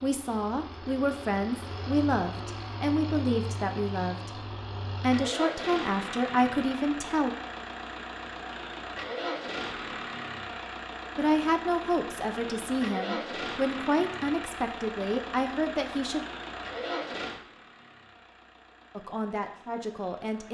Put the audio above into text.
We saw, we were friends, we loved, and we believed that we loved. And a short time after, I could even tell. But I had no hopes ever to see him, when quite unexpectedly, I heard that he should look on that tragical and